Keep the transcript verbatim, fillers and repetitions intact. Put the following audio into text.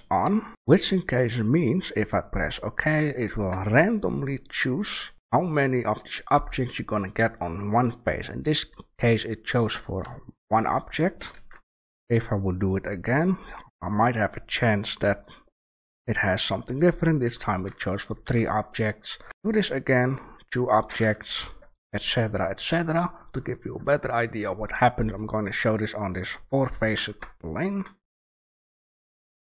on, which in case means if I press OK, it will randomly choose how many of these objects you're gonna get on one face. In this case, it chose for one object. If I would do it again, I might have a chance that it has something different. This time it chose for three objects. Do this again, two objects, etc, et cetera. To give you a better idea of what happens, I'm going to show this on this four-faced plane.